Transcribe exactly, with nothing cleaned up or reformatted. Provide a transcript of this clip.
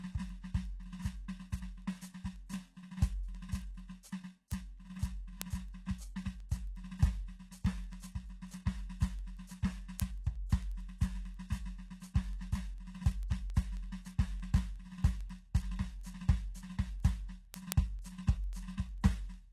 (no speech)